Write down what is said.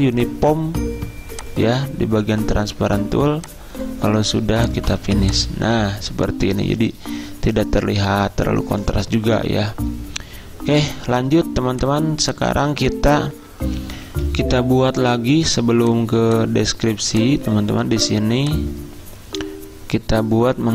uniform ya di bagian transparent tool kalau sudah kita finish. Nah seperti ini, jadi tidak terlihat terlalu kontras juga ya. Oke, lanjut teman-teman. Sekarang kita buat lagi sebelum ke deskripsi teman-teman. Di sini kita buat